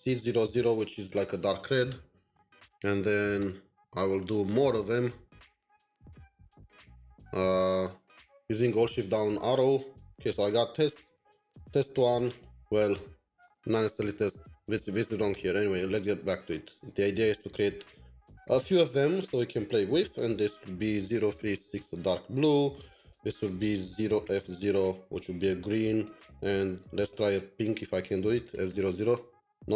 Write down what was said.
C00, which is like a dark red, and then I will do more of them using Alt Shift down arrow. Okay, so I got test 1. Well, not necessarily test. This is wrong here. Anyway, let's get back to it. The idea is to create a few of them so we can play with, and this will be 036 dark blue. This will be 0F0, which will be a green, and let's try a pink if I can do it as 00.